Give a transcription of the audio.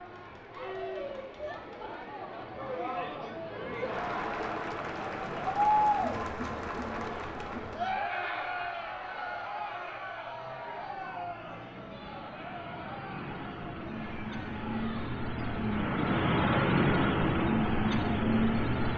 (no speech)